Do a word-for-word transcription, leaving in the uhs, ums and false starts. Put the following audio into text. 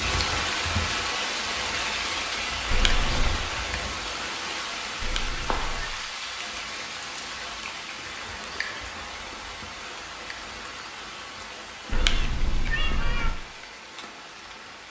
(no speech)